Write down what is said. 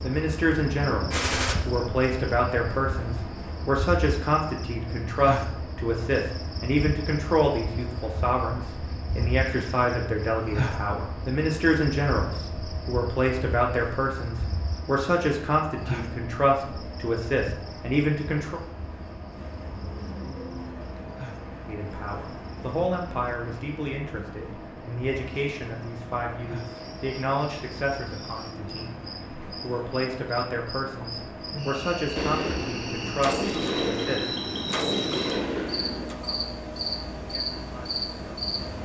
The ministers in general, who were placed about their persons, were such as Constantine could trust to assist and even to control these youthful sovereigns in the exercise of their delegated power. The ministers and generals, who were placed about their persons, were such as Constantine could trust to assist and even to control power. The whole empire was deeply interested in the education of these 5 youths. The acknowledged successors of Constantine, who were placed about their persons, were such as Constantine could trust to assist.